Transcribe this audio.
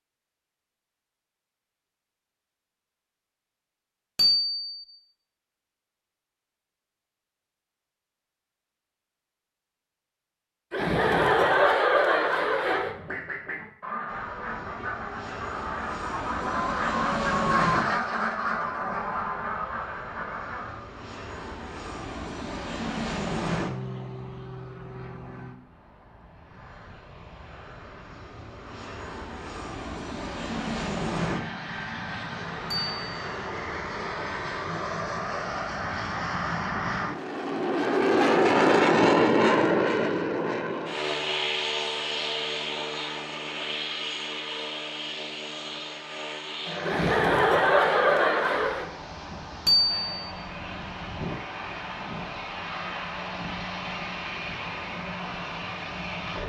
(no speech)